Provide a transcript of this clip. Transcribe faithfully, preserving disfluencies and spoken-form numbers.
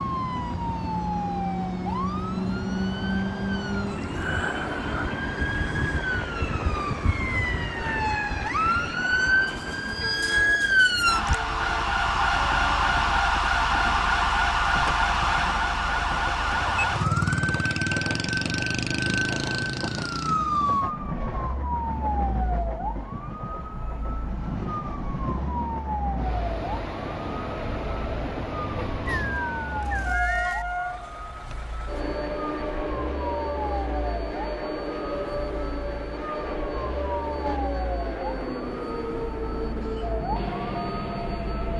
(no speech)